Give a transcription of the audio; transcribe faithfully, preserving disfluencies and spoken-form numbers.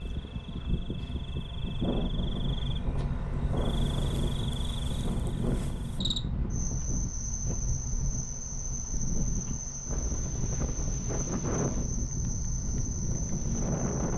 (no speech)